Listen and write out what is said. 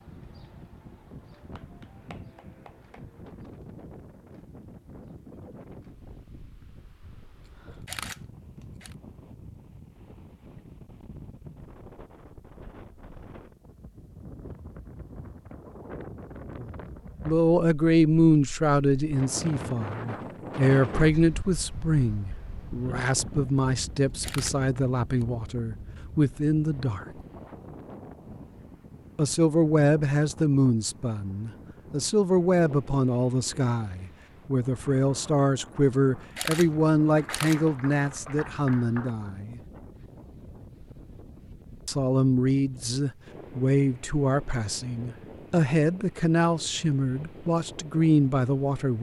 Lo, a gray moon shrouded in sea fog, air pregnant with spring, rasp of my steps beside the lapping water, within the dark. A silver web has the moon spun, a silver web upon all the sky, where the frail stars quiver, every one like tangled gnats that hum and die. Solemn reeds waved to our passing. Ahead the canal shimmered, blotched green by the water